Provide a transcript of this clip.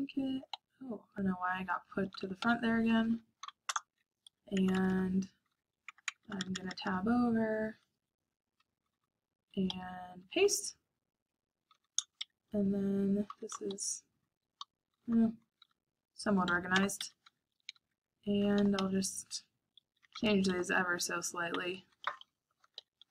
Okay. Oh, I don't know why I got put to the front there again. And I'm going to tab over and paste. And then this is somewhat organized. And I'll just change these ever so slightly.